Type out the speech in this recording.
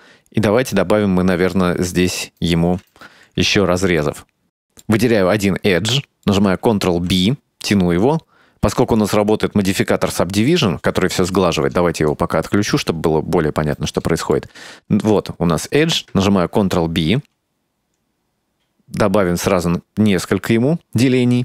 И давайте добавим мы, наверное, здесь ему еще разрезов. Выделяю один edge, нажимаю Ctrl-B, тяну его. Поскольку у нас работает модификатор Subdivision, который все сглаживает, давайте его пока отключу, чтобы было более понятно, что происходит. Вот у нас edge, нажимаю Ctrl-B. Добавим сразу несколько ему делений.